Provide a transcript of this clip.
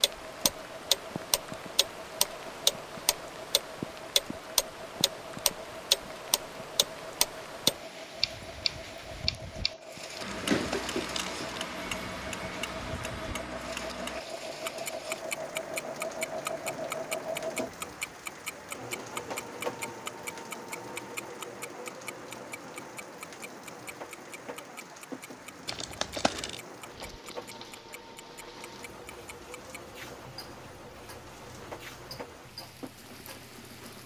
(no speech)